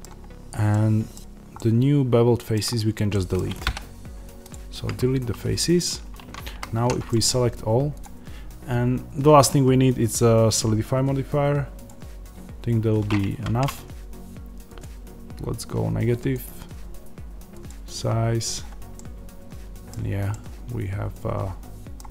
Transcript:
And the new beveled faces we can just delete. So delete the faces. Now if we select all, and the last thing we need is a solidify modifier. I think that'll be enough. Let's go negative size. And yeah, we have